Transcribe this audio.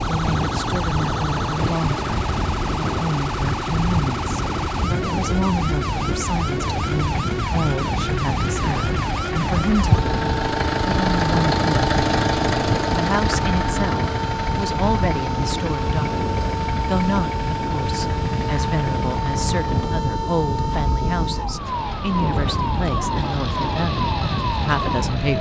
They may have stood in that way for a long time, not only for a few moments. But it was long enough for her silence to communicate all that she had to say, and for him to feel that only one of them could hear. The house in itself was already a historic document, though not, of course, as venerable as certain other old family houses in University Place and Lower Fifth Avenue. Half a dozen papers